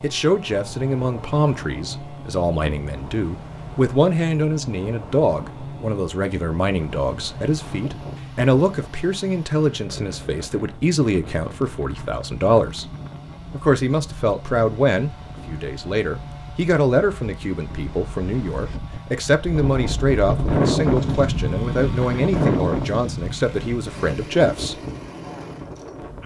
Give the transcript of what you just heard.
It showed Jeff sitting among palm trees, as all mining men do, with one hand on his knee and a dog, one of those regular mining dogs, at his feet, and a look of piercing intelligence in his face that would easily account for $40,000. Of course, he must have felt proud when, a few days later, he got a letter from the Cuban people from New York, accepting the money straight off without a single question and without knowing anything more of Johnson except that he was a friend of Jeff's.